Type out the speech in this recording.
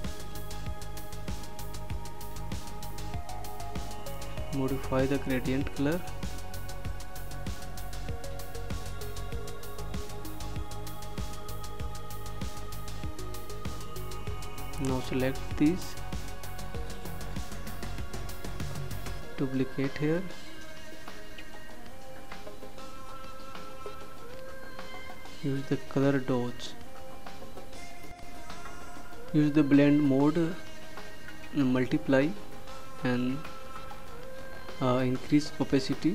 Modify the gradient color. Now select these, duplicate here, use the color dodge, use the blend mode, multiply and increase opacity.